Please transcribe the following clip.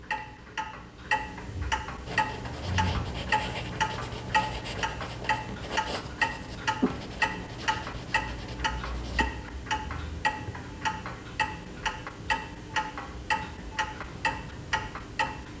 (no speech)